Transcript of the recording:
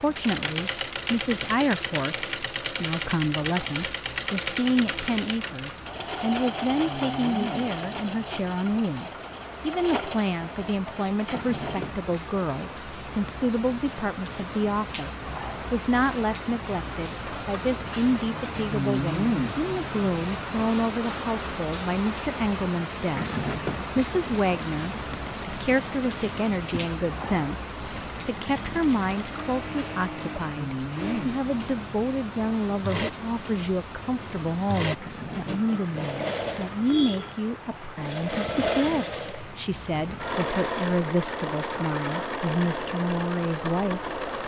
Fortunately, Mrs. Eyrecourt, now convalescent, was staying at 10 Acres, and was then taking the air in her chair on wheels. Even the plan for the employment of respectable girls in suitable departments of the office was not left neglected by this indefatigable woman. In the gloom thrown over the household by Mr. Engelman's death, Mrs. Wagner, characteristic energy and good sense, had kept her mind closely occupied. You have a devoted young lover who offers you a comfortable home at Lindenwood. Let me make you a present of the gifts, she said with her irresistible smile, as Mr. Moray's wife.